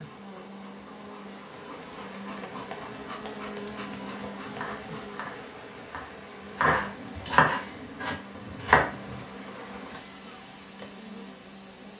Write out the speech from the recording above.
(no speech)